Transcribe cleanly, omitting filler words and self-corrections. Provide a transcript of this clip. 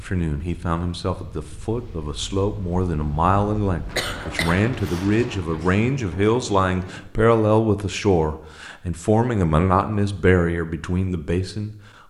afternoon, he found himself at the foot of a slope more than a mile in length, which ran to the ridge of a range of hills lying parallel with the shore and forming a monotonous barrier between the basin